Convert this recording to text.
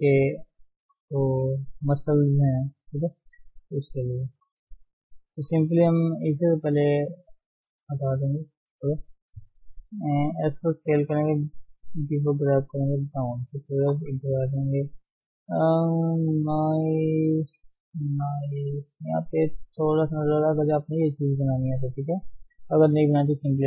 के तो मसल हैं, ठीक है, उसके लिए तो सिंपली हम इसे पहले हटा देंगे, तो एस को स्केल करेंगे, बी को ड्रैग करेंगे डाउन, तो तरफ इधर आ देंगे। नाइस यहाँ पे थोड़ा सा नजर आ, अगर आपने ये चीज़ बनानी है तो ठीक है, अगर नहीं बनाती सिंपली